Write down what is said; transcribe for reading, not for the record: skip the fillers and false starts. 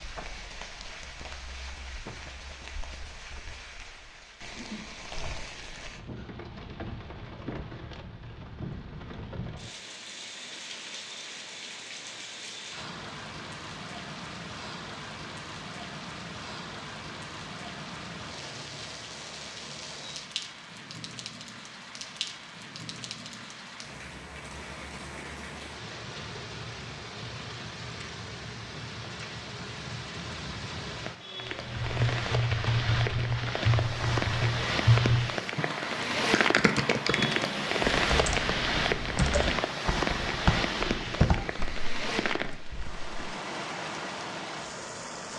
(no speech)